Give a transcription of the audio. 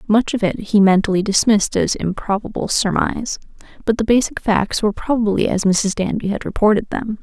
Much of it he mentally dismissed as improbable surmise, but the basic facts were probably as Mrs. Danby had reported them.